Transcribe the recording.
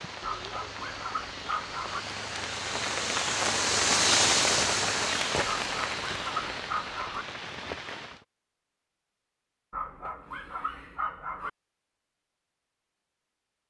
(no speech)